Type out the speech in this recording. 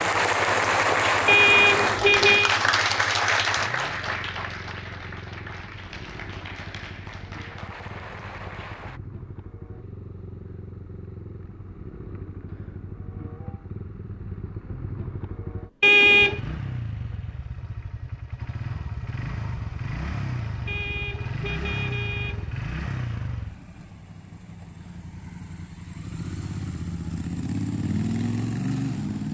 (no speech)